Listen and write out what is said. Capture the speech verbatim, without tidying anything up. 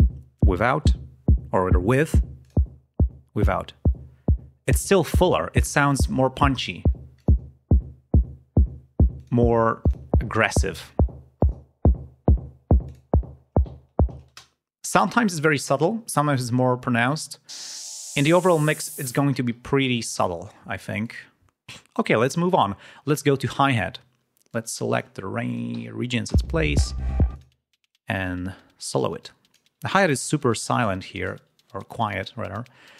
without, or with, without. It's still fuller. It sounds more punchy, more aggressive. Sometimes it's very subtle, sometimes it's more pronounced. In the overall mix, it's going to be pretty subtle, I think. Okay, let's move on. Let's go to hi-hat. Let's select the regions its place and solo it. The hi-hat is super silent here, or quiet rather.